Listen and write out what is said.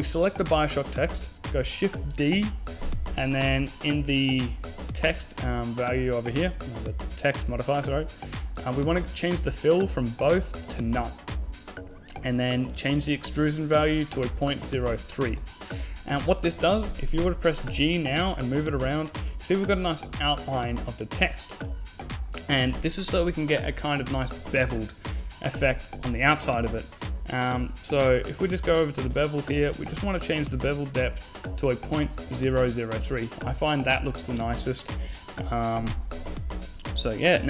We select the Bioshock text, go Shift D, and then in the text value over here, the text modifier, sorry, we want to change the fill from both to none. And then change the extrusion value to a 0.03. And what this does, if you were to press G now and move it around, see we've got a nice outline of the text. And this is so we can get a kind of nice beveled effect on the outside of it. So if we just go over to the bevel here, we just want to change the bevel depth to a 0.003. I find that looks the nicest. So yeah,